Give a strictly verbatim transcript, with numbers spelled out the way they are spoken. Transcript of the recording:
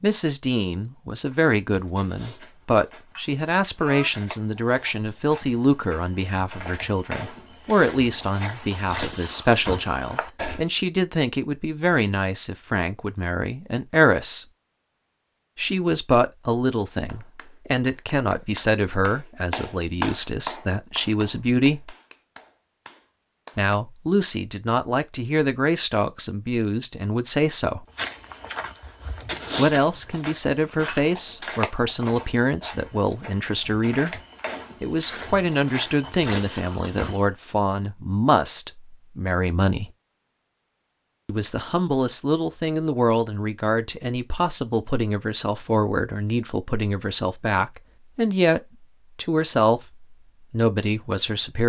Missus Dean was a very good woman, but she had aspirations in the direction of filthy lucre on behalf of her children, or at least on behalf of this special child, and she did think it would be very nice if Frank would marry an heiress. She was but a little thing, and it cannot be said of her, as of Lady Eustace, that she was a beauty. Now, Lucy did not like to hear the Greystocks abused, and would say so. What else can be said of her face, or personal appearance, that will interest a reader? It was quite an understood thing in the family that Lord Fawn must marry money. She was the humblest little thing in the world in regard to any possible putting of herself forward or needful putting of herself back, and yet, to herself, nobody was her superior.